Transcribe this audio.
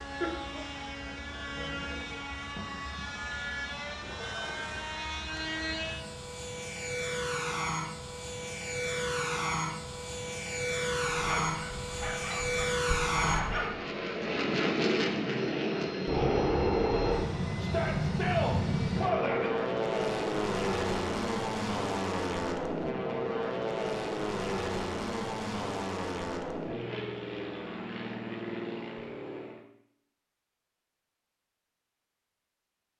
(no speech)